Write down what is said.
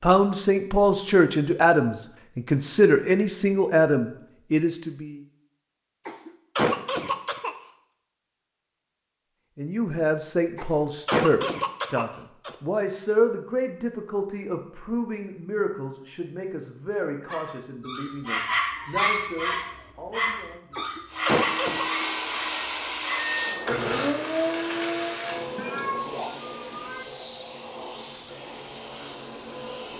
Pound St. Paul's Church into atoms and consider any single atom it is to be. And you have St. Paul's Church. Johnson. Why, sir, the great difficulty of proving miracles should make us very cautious in believing them. Now, sir, all beyond...